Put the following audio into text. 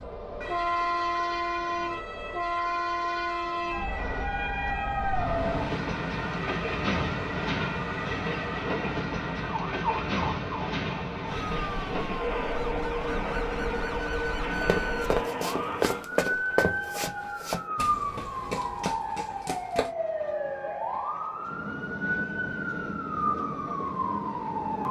(no speech)